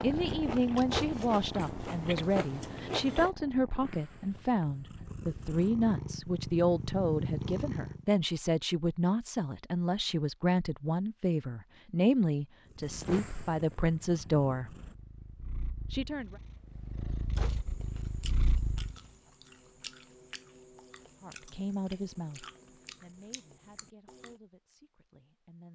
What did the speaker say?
In the evening, when she had washed up and was ready, she felt in her pocket and found the 3 nuts which the old toad had given her. Then she said she would not sell it unless she was granted one favor, namely, to sleep by the prince's door. She turned heart came out of his mouth. The maiden had to get a hold of it secretly, and then